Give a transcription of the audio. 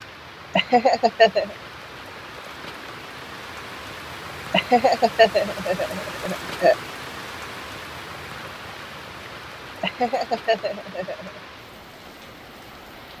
(no speech)